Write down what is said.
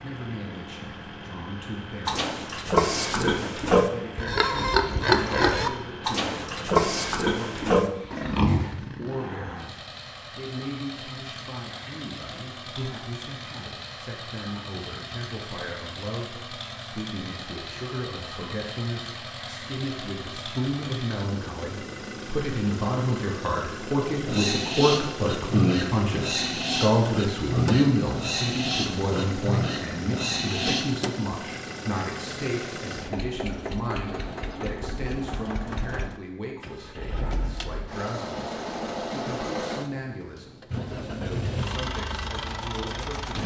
never made that shift from to barely. But if you're looking at alternative working or wearing, it may be cached by anybody who happens to have it. Set them over a campfire of love, sweeten it with sugar of forgetfulness, skim it with the spoon of melancholy. Put it in the bottom of your heart, cork it with the cork but clean conscience. Scald this with new milk, heat it with boiling point, and mix to the thickness of mush. Night state is a condition of mind that extends from a comparatively wakeful state with slight drowsiness to complete somnambulism. Note the subjects that you will ever produce